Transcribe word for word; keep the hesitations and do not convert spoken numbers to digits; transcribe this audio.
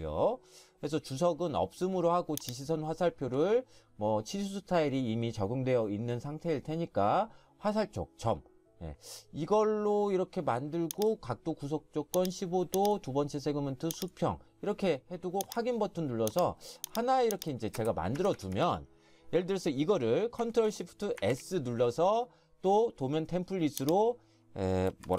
그래서 주석은 없음으로 하고 지시선 화살표를 뭐 치수 스타일이 이미 적용되어 있는 상태일 테니까 화살 쪽 점. 예, 이걸로 이렇게 만들고 각도 구속 조건 십오 도 두 번째 세그먼트 수평 이렇게 해두고 확인 버튼 눌러서 하나 이렇게 이제 제가 만들어 두면 예를 들어서 이거를 컨트롤 시프트 에스 눌러서 또 도면 템플릿으로 에, 뭐라